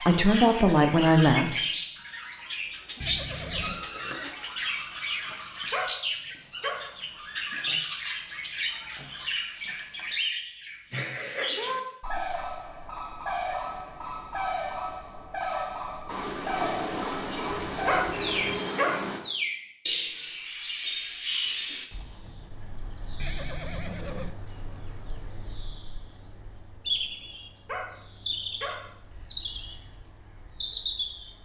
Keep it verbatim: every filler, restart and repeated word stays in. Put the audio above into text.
I turned off the light when I left.